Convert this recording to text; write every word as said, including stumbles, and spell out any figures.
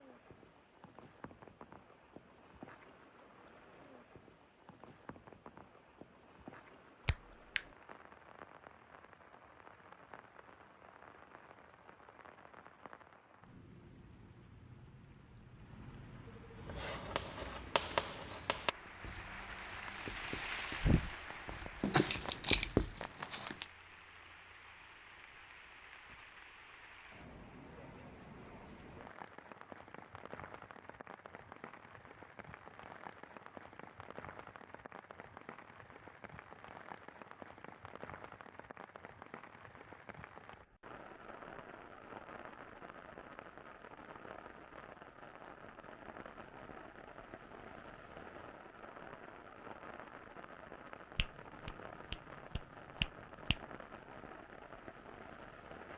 (no speech)